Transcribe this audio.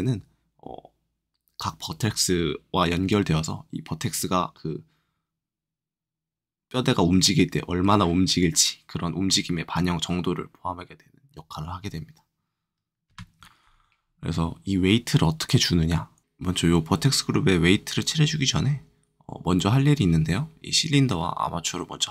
는 각 버텍스와 연결되어서 이 버텍스가 그 뼈대가 움직일 때 얼마나 움직일지 그런 움직임의 반영 정도를 포함하게 되는 역할을 하게 됩니다. 그래서 이 웨이트를 어떻게 주느냐, 먼저 이 버텍스 그룹에 웨이트를 칠해주기 전에 먼저 할 일이 있는데요. 이 실린더와 아마추어를 먼저